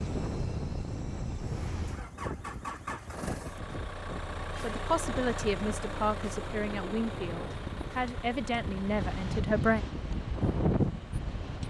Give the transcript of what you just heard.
But the possibility of Mr. Parker's appearing at Wingfield had evidently never entered her brain.